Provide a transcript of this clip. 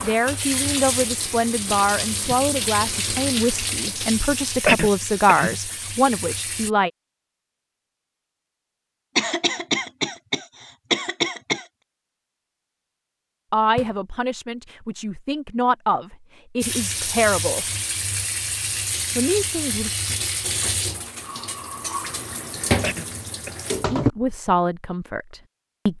There, he leaned over the splendid bar and swallowed a glass of plain whiskey and purchased a couple of cigars, one of which he lighted. I have a punishment which you think not of. It is terrible. When these things would eat with solid comfort. He